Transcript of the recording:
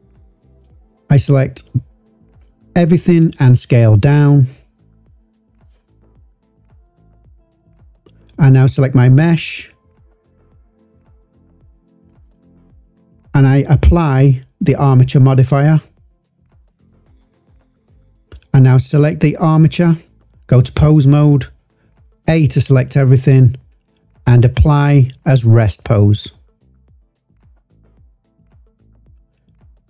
I select everything and scale down. I now select my mesh and I apply the armature modifier. I now select the armature, go to pose mode, A to select everything, and apply as rest pose.